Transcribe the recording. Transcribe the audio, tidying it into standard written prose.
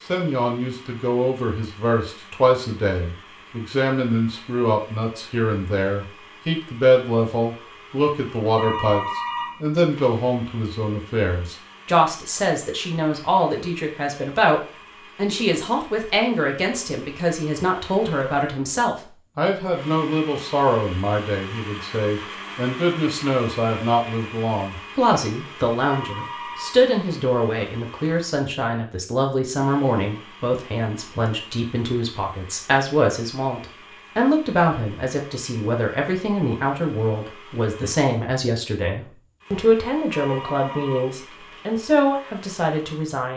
Semyon used to go over his verse twice a day, examine and screw up nuts here and there, keep the bed level, look at the water pipes, and then go home to his own affairs. Jost says that she knows all that Dietrich has been about, and she is hot with anger against him because he has not told her about it himself. "I've had no little sorrow in my day," he would say, "and goodness knows I have not lived long." Blasi, the lounger, stood in his doorway in the clear sunshine of this lovely summer morning, both hands plunged deep into his pockets, as was his wont, and looked about him as if to see whether everything in the outer world was the same as yesterday. To attend the German club meetings, and so have decided to resign.